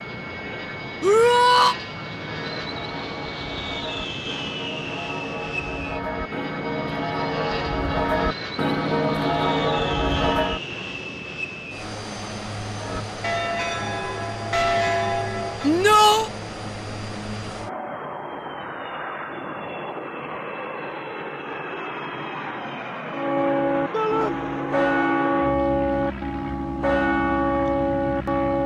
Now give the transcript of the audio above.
(no speech)